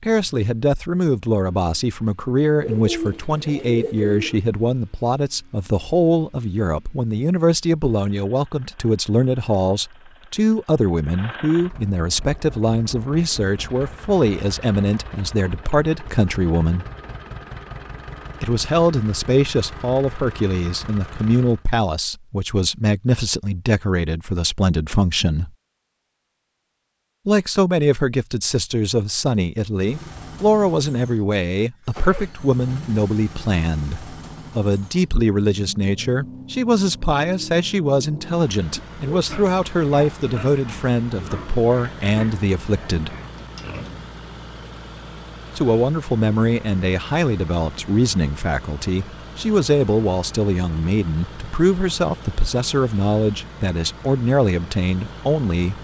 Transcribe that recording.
Scarcely had death removed Laura Bassi from a career in which for 28 years she had won the plaudits of the whole of Europe when the University of Bologna welcomed to its learned halls 2 other women who, in their respective lines of research, were fully as eminent as their departed countrywoman. It was held in the spacious Hall of Hercules in the communal palace, which was magnificently decorated for the splendid function. Like so many of her gifted sisters of sunny Italy, Laura was in every way a perfect woman nobly planned. Of a deeply religious nature, she was as pious as she was intelligent, and was throughout her life the devoted friend of the poor and the afflicted. To a wonderful memory and a highly developed reasoning faculty, she was able, while still a young maiden, to prove herself the possessor of knowledge that is ordinarily obtained only